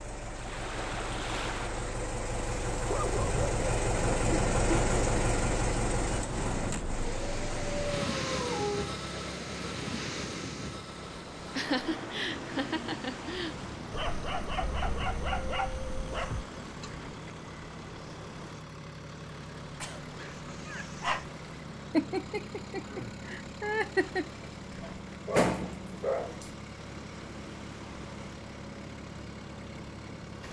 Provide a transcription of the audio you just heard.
(no speech)